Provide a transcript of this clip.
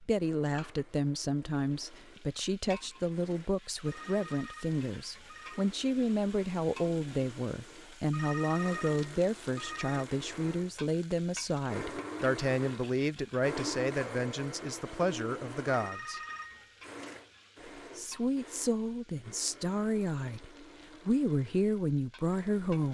Betty laughed at them sometimes, but she touched the little books with reverent fingers. When she remembered how old they were, and how long ago their first childish readers laid them aside. D'Artagnan believed it right to say that vengeance is the pleasure of the gods. Sweet-souled and starry-eyed, we were here when you brought her home.